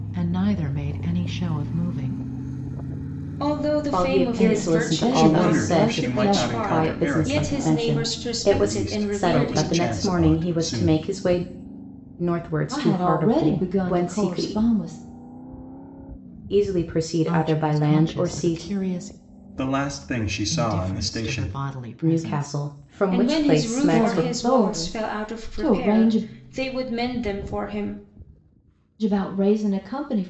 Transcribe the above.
and neither made any show of moving. Although the fame of his virtually unspoiled, yet his neighbors respected and revered him. That the next morning he was to make his way northwards to Hartlepool, whence he could easily proceed either by land or sea. The last thing she saw in the station, Newcastle, from which place Max or his boats fell out of repair, they would mend them for him. About raising a company